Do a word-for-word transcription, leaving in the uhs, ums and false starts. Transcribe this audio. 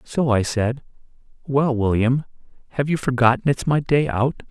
So I said, "Well, William, have you forgotten it's my day out?"